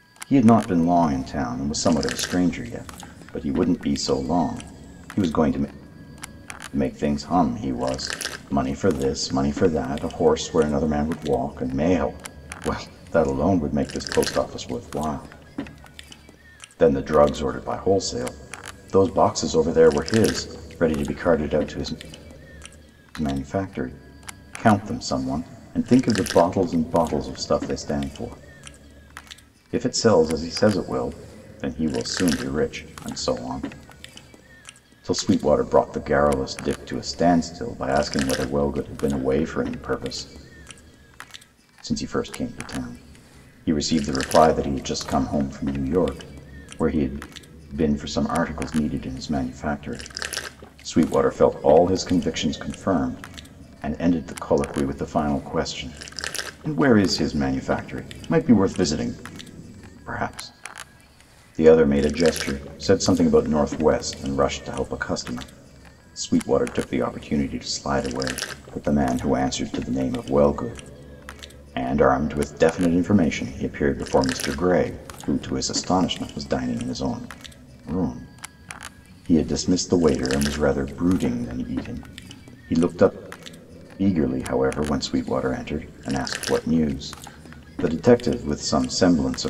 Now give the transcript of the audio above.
He had not been long in town and was somewhat of a stranger yet, but he wouldn't be so long. He was going to make things hum, he was. Money for this, money for that, a horse where another man would walk, and mail. Well, that alone would make this post office worthwhile. Then the drugs ordered by wholesale. Those boxes over there were his, ready to be carted out to his manufactory. Count them, someone, and think of the bottles and bottles of stuff they stand for. If it sells as he says it will, then he will soon be rich, and so on. Till Sweetwater brought the garrulous Dick to a standstill by asking whether Wellgood had been away for any purpose since he first came to town. He received the reply that he had just come home from New York, where he had been for some articles needed in his manufactory. Sweetwater felt all his convictions confirmed, and ended the colloquy with the final question. And where is his manufactory? Might be worth visiting, perhaps. The other made a gesture, said something about Northwest, and rushed to help a customer. Sweetwater took the opportunity to slide away, but the man who answered to the name of Wellgood. And, armed with definite information, he appeared before Mr. Grey, who, to his astonishment, was dining in his own room. He had dismissed the waiter and was rather brooding than eating. He looked up eagerly, however, when Sweetwater entered, and asked what news. The detective, with some semblance of